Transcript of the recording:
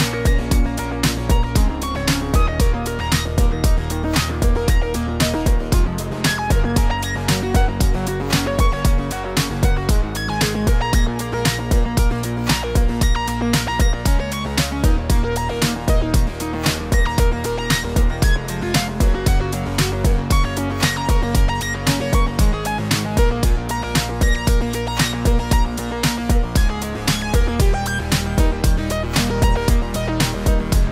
(no speech)